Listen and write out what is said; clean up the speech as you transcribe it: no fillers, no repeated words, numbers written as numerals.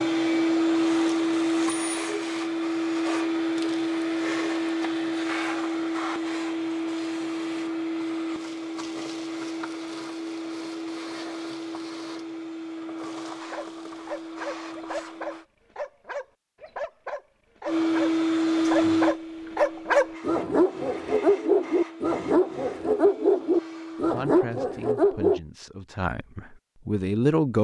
Contrasting pungence of time with a little